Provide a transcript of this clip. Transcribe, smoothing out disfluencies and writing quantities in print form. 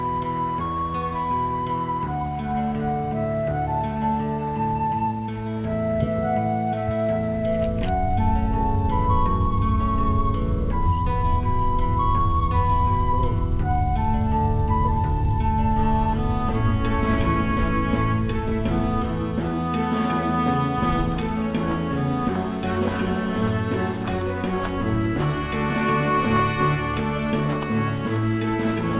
(no speech)